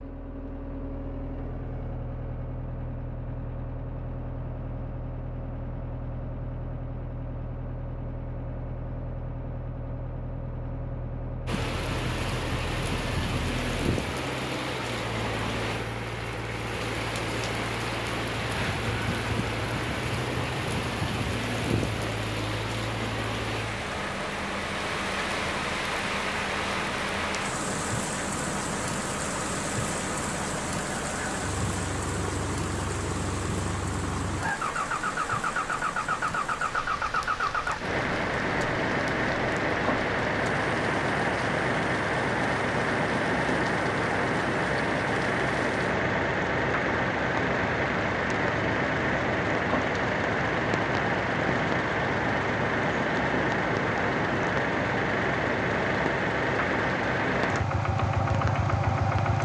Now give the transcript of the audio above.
(no speech)